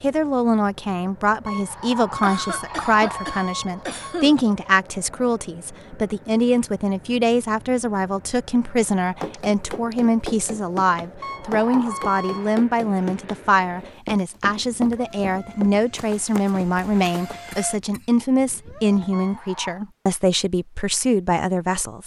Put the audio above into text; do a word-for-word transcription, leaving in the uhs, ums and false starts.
Hither Lolonois came, brought by his evil conscience that cried for punishment, thinking to act his cruelties. But the Indians, within a few days after his arrival, took him prisoner and tore him in pieces alive, throwing his body limb by limb into the fire and his ashes into the air, that no trace or memory might remain of such an infamous, inhuman creature, lest they should be pursued by other vessels.